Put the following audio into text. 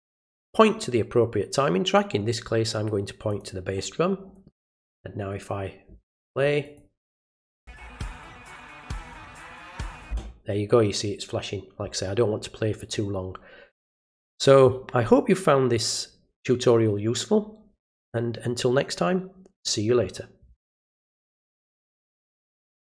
Point to the appropriate timing track. In this case, I'm going to point to the bass drum. And now if I play, there you go, you see it's flashing. Like I say, I don't want to play for too long. So I hope you found this tutorial useful, and until next time, see you later.